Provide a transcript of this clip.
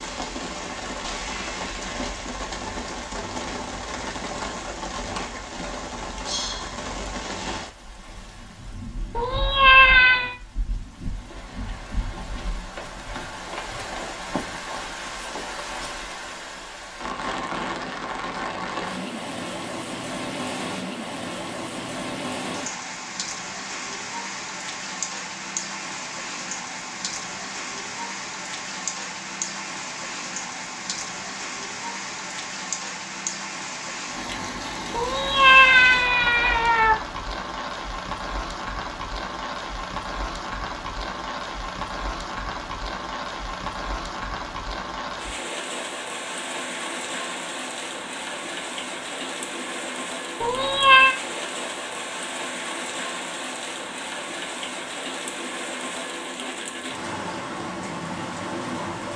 (no speech)